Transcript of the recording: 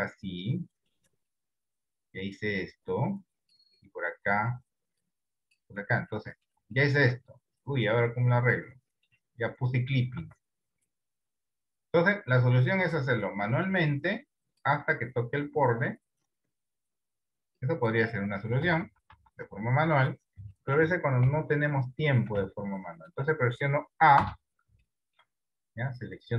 así. Ya hice esto. Y por acá. Por acá. Entonces, ya hice esto. Uy, ahora ¿cómo lo arreglo? Ya puse clipping. Entonces, la solución es hacerlo manualmente hasta que toque el borde. Eso podría ser una solución de forma manual. Pero a veces cuando no tenemos tiempo de forma manual. Entonces presiono A. Ya, selecciono